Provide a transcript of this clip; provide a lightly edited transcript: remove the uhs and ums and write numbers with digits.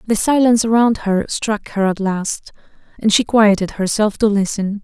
The silence around her struck her at last, and she quieted herself to listen.